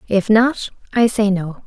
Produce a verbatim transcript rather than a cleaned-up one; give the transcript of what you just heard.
If not, I say no.